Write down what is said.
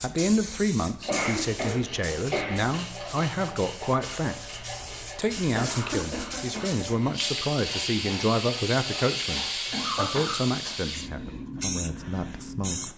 At the end of 3 months, he said to his jailers, "Now I have got quite fat. Take me out and kill me." His friends were much surprised to see him drive up without a coachman, and thought some accident had happened. Comrades, not to smoke.